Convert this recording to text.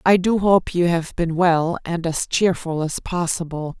I do hope you have been well and as cheerful as possible.